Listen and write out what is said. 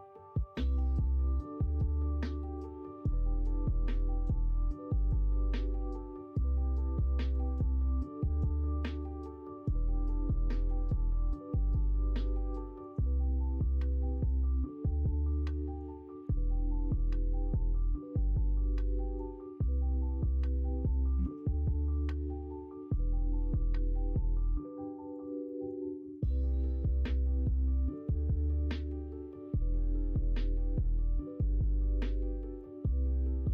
(no speech)